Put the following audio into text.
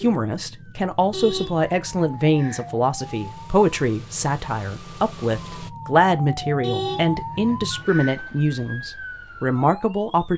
humorist can also supply excellent veins of philosophy, poetry, satire, uplift, glad material, and indiscriminate musings. Remarkable opportunity